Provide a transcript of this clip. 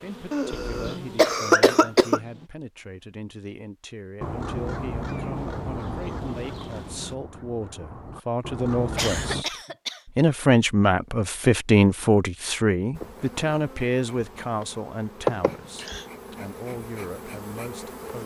In particular, he declared that he had penetrated into the interior until he had come upon a great lake of salt water far to the northwest. In a French map of 1543, the town appears with castle and towers, and all Europe and most